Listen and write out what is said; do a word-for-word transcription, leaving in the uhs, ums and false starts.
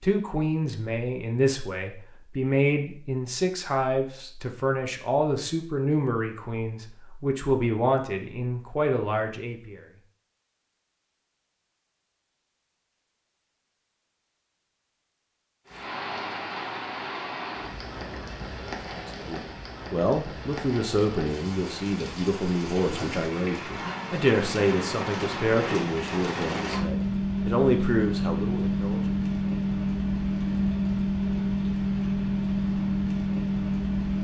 Two queens may, in this way, be made in six hives to furnish all the supernumerary queens which will be wanted in quite a large apiary. Well, look through this opening and you'll see the beautiful new horse which I rode. I dare say it is something to spiritual wish you were going to say. It only proves how little indulgence.